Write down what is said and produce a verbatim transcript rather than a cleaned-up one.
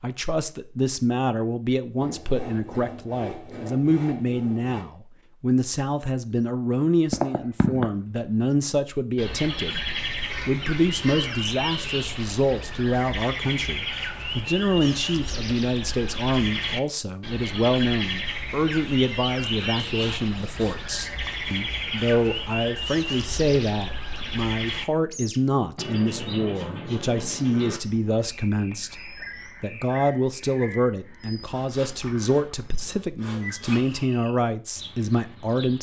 I trust that this matter will be at once put in a correct light as a movement made now, when the South has been erroneously informed that none such would be attempted, would produce most disastrous results throughout our country. The General-in-Chief of the United States Army also, it is well known, urgently advised the evacuation of the forts, though I frankly say that my heart is not in this war, which I see is to be thus commenced, that God will still avert it and cause us to resort to pacific means to maintain our rights is my ardent